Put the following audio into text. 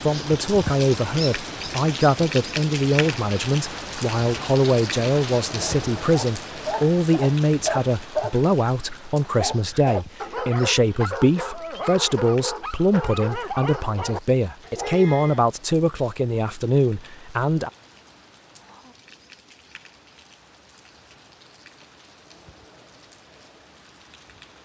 From the talk I overheard, I gathered that under the old management, while Holloway Jail was the city prison, all the inmates had a blowout on Christmas Day, in the shape of beef, vegetables, plum pudding and a pint of beer. It came on about 2 o'clock in the afternoon, and